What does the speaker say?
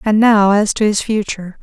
And now as to his future.